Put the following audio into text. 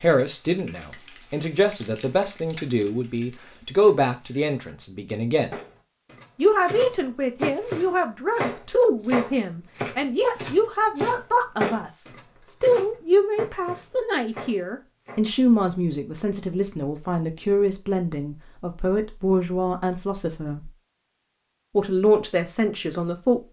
Harris didn't know, and suggested that the best thing to do would be to go back to the entrance and begin again. "You have eaten with him, you have drunk too with him, and yet you have not thought of us. Still, you may pass the night here." In Schumann's music, the sensitive listener will find a curious blending of poet, bourgeois, and philosopher. Or to launch their censures on the faults